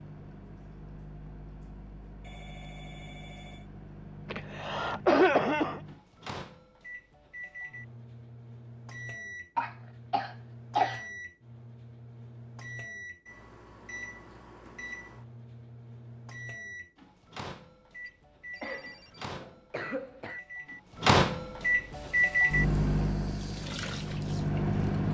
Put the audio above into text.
(no speech)